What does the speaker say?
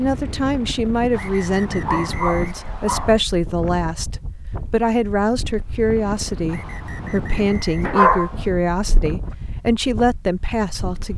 Another time she might have resented these words, especially the last, but I had roused her curiosity, her panting, eager curiosity, and she let them pass altogether.